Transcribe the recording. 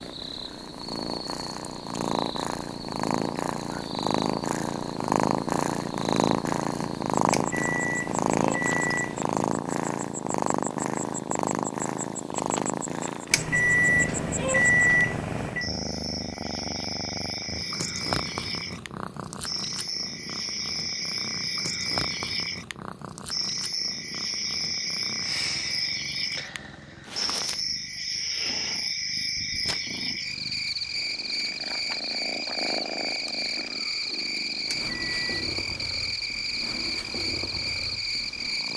(no speech)